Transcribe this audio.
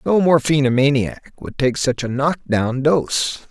No morphinomaniac would take such a knockdown dose.